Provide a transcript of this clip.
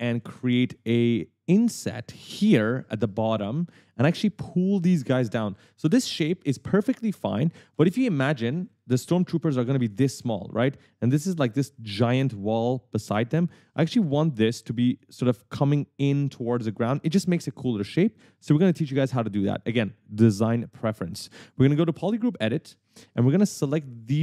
and create a inset here at the bottom and actually pull these guys down. So this shape is perfectly fine. But if you imagine the stormtroopers are going to be this small, right? And this is like this giant wall beside them. I actually want this to be sort of coming in towards the ground. It just makes a cooler shape. So we're going to teach you guys how to do that. Again, design preference. We're going to go to Polygroup Edit, and we're going to select these